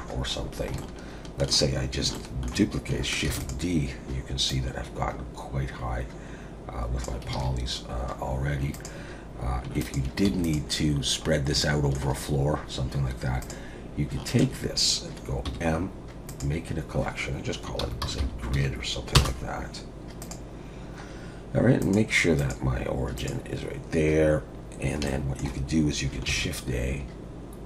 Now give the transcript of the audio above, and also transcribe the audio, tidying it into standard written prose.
or something. Let's say I just duplicate Shift D. You can see that I've gotten quite high with my polys already. If you did need to spread this out over a floor, something like that, you could take this and go M, make it a collection, and just call it, say, grid or something like that. All right, and make sure that my origin is right there. And then what you can do is you can Shift A,